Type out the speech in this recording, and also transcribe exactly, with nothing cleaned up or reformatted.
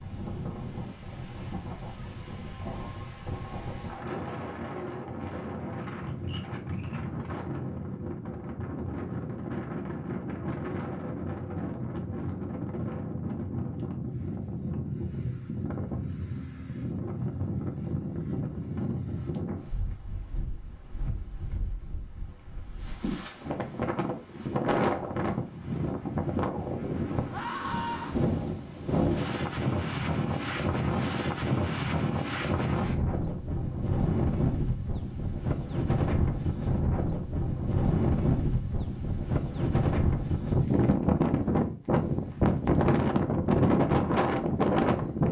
(no speech)